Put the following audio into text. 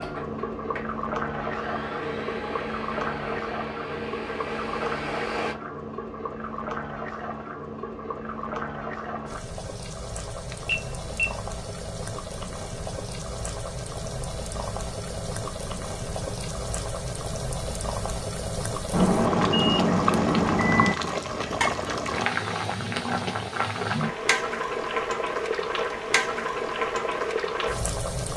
(no speech)